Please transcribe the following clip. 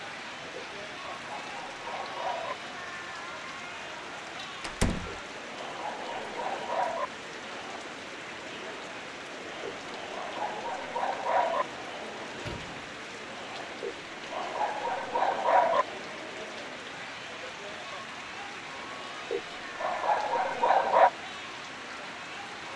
(no speech)